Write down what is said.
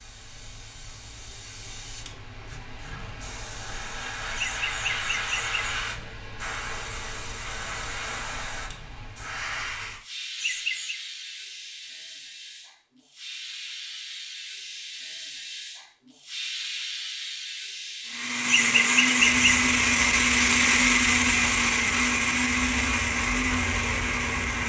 (no speech)